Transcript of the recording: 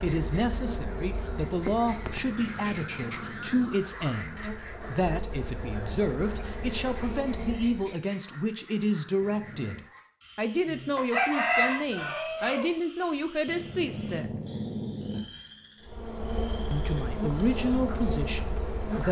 It is necessary that the law should be adequate to its end, that, if it be observed, it shall prevent the evil against which it is directed. I didn't know your Christian name. I didn't know you had a sister. To my original position,